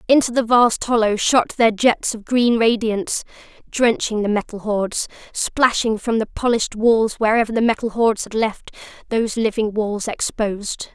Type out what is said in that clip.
Into the vast hollow shot their jets of green radiance, drenching the metal hordes, splashing from the polished walls wherever the metal hordes had left those living walls exposed.